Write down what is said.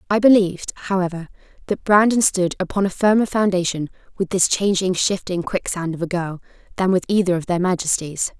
I believed, however, that Brandon stood upon a firmer foundation with this changing, shifting quicksand of a girl than with either of their majesties.